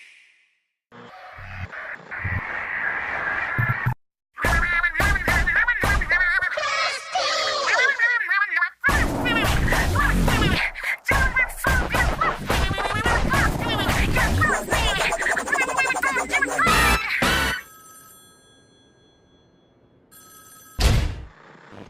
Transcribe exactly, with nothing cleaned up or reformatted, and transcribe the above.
(no speech)